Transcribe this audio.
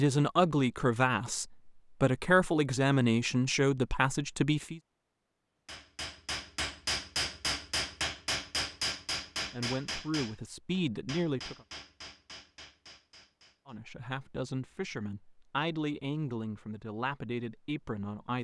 It is an ugly crevasse, but a careful examination showed the passage to be feasible. And went through with a speed that nearly took a half-dozen fishermen, idly angling from the dilapidated apron on either